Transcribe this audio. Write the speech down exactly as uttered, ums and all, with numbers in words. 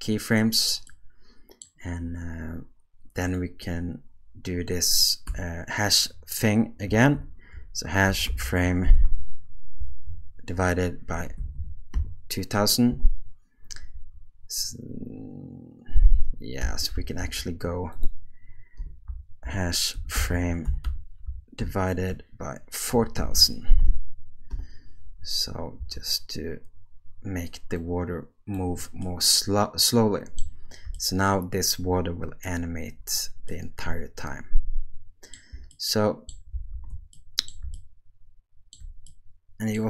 keyframes, and uh, then we can do this uh, hash thing again. So hash frame divided by two thousand. So, yeah, so we can actually go hash frame divided by four thousand. So just to make the water move more sl slowly. So now this water will animate the entire time. So, and you